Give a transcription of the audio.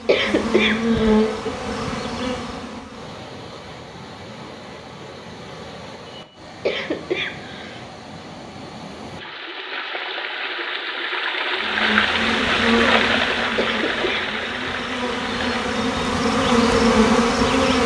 (no speech)